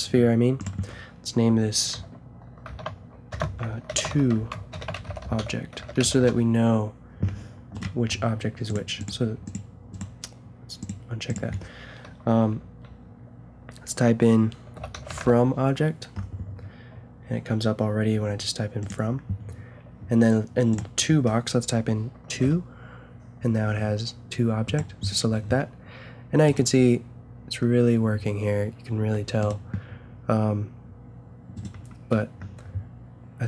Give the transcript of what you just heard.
sphere, I mean. Let's name this 2 object, just so that we know which object is which. So let's uncheck that. Let's type in from object, and it comes up already when I just type in from. And then in the 2 box, let's type in 2, and now it has 2 object. So select that, and now you can see it's really working here. You can really tell, but